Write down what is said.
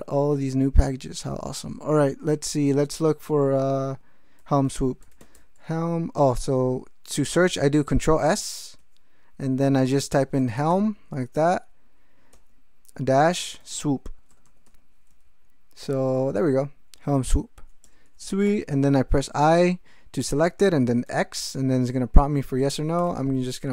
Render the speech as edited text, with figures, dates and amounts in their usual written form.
all these new packages. How awesome. Alright, let's see. Let's look for Helm Swoop. So to search, I do Control S, and then I just type in Helm like that, -swoop. So there we go, Helm Swoop. Sweet. And then I press I to select it, and then X, and then it's gonna prompt me for yes or no. I'm just gonna